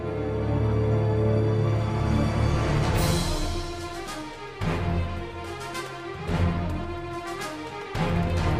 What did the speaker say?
(no speech)